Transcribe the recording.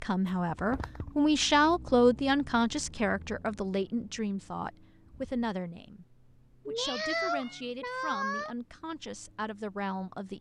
come, however, when we shall clothe the unconscious character of the latent dream thought with another name, which shall differentiate it from the unconscious out of the realm of the